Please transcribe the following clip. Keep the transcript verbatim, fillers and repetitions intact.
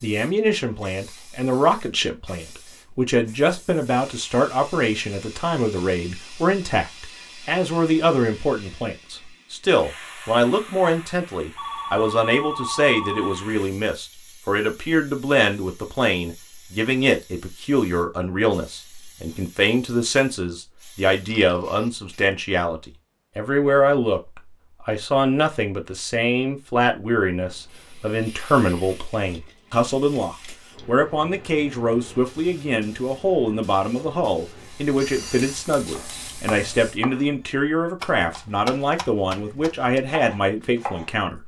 the ammunition plant, and the rocket ship plant, which had just been about to start operation at the time of the raid, were intact, as were the other important plants. Still, when I looked more intently, I was unable to say that it was really mist, for it appeared to blend with the plane, giving it a peculiar unrealness, and conveying to the senses the idea of unsubstantiality. Everywhere I looked, I saw nothing but the same flat weariness of interminable plane, hustled and locked, whereupon the cage rose swiftly again to a hole in the bottom of the hull, into which it fitted snugly, and I stepped into the interior of a craft not unlike the one with which I had had my fateful encounter.